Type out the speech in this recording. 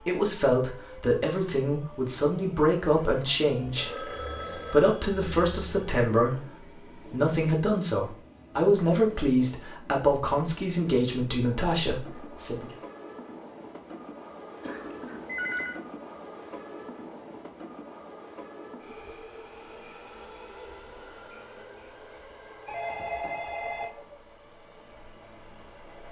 It was felt that everything would suddenly break up and change. But up to the 1st of September, nothing had done so. I was never pleased at Bolkonsky's engagement to Natasha, said the